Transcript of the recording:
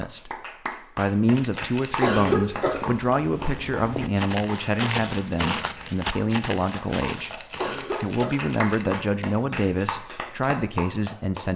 by the means of 2 or 3 bones, would draw you a picture of the animal which had inhabited them in the Paleontological Age. It will be remembered that Judge Noah Davis tried the cases and sent